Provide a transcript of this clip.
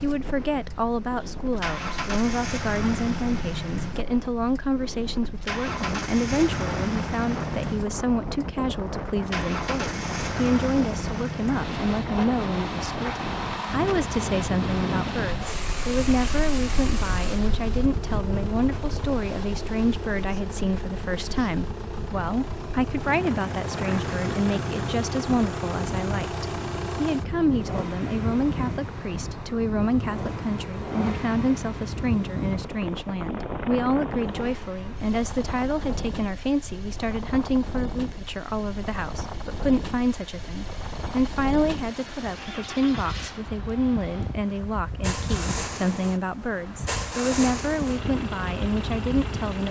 He would forget all about school hours, roam about the gardens and plantations, get into long conversations with the workmen, and eventually, when he found that he was somewhat too casual to please his employer, he enjoined us to look him up and let him know when it was school time. I was to say something about birds. There was never a week went by in which I didn't tell them a wonderful story of a strange bird I had seen for the first time. Well, I could write about that strange bird and make it just as wonderful as I liked. He had come, he told them, a Roman Catholic priest, to a Roman Catholic country, and had found himself a stranger in a strange land. We all agreed joyfully, and as the title had taken our fancy, we started hunting for a blue picture all over the house, but couldn't find such a thing, and finally had to put up with a tin box with a wooden lid and a lock and key. Something about birds. There was never a week went by in which I didn't tell them